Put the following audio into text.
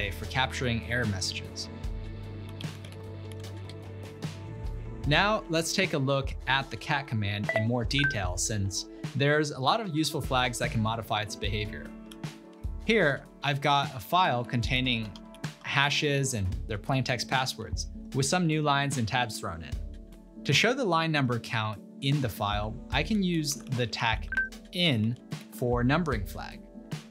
for capturing error messages. Now let's take a look at the cat command in more detail, since there's a lot of useful flags that can modify its behavior. Here, I've got a file containing hashes and their plaintext passwords with some new lines and tabs thrown in. To show the line number count in the file, I can use the tac in for numbering flag.